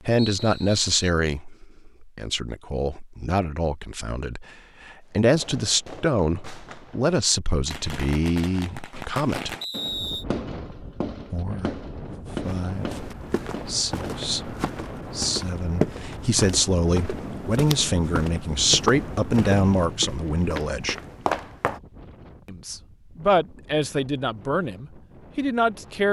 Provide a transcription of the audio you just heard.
"Hand is not necessary," answered Nicole, not at all confounded. "And as to the stone, let us suppose it to be a comet." 4, 5, 6, 7, he said slowly, wetting his finger and making straight up and down marks on the window ledge. But as they did not burn him, he did not care